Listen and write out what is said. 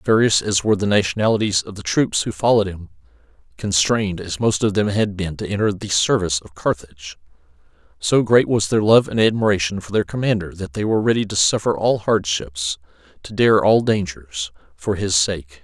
Various as were the nationalities of the troops who followed him, constrained as most of them had been to enter the service of Carthage. So great was their love and admiration for their commander that they were ready to suffer all hardships, to dare all dangers, for his sake.